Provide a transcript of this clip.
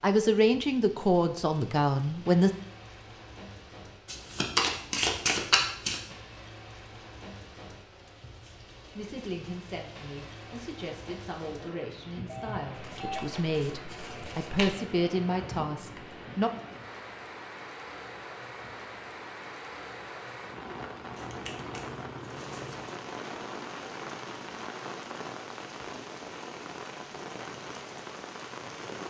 I was arranging the cords on the gown when the... Mrs. Lincoln sent for me and suggested some alteration in style, which was made. I persevered in my task, not...